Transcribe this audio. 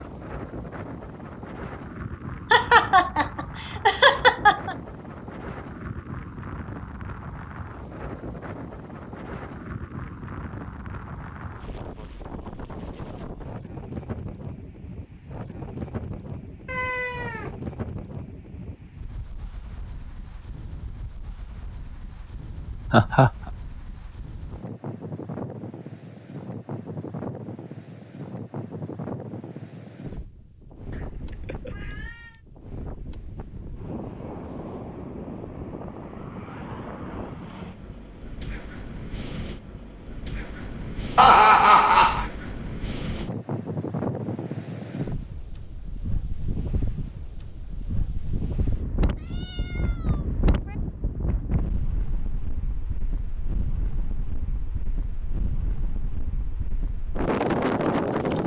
Ha ha.